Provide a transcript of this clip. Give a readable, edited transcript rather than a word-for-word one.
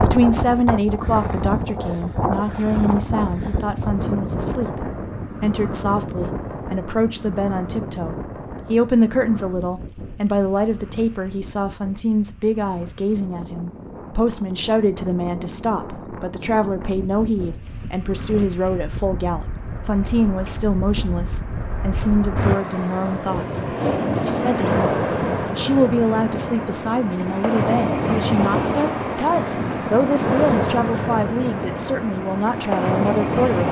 Between 7 and 8 o'clock the doctor came; not hearing any sound, he thought Fantine was asleep, entered softly, and approached the bed on tiptoe. He opened the curtains a little, and by the light of the taper he saw Fantine's big eyes gazing at him. The postman shouted to the man to stop, but the traveller paid no heed, and pursued his road at full gallop. Fantine was still motionless, and seemed absorbed in her own thoughts. She said to him: "She will be allowed to sleep beside me in a little bed, will she not, sir?" "Because, though this wheel has travelled 5 leagues, it certainly will not travel another quarter of